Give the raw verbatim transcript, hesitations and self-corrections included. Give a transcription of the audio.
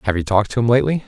Have you talked to him lately?